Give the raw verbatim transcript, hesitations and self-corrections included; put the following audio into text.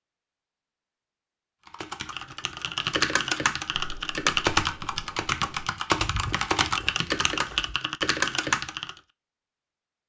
(no speech)